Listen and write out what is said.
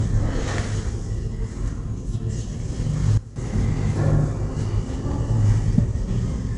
(no speech)